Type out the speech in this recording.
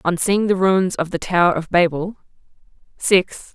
on seeing the ruins of the Tower of Babel. 6.